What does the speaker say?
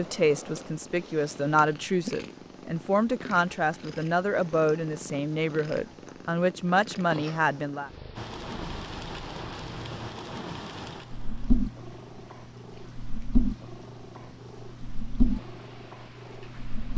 taste was conspicuous though not obtrusive, and formed a contrast with another abode in the same neighbourhood, on which much money had been lavished.